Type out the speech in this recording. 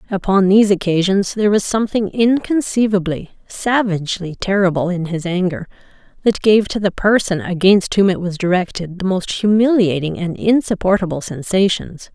Upon these occasions there was something inconceivably, savagely terrible in his anger, that gave to the person against whom it was directed the most humiliating and insupportable sensations.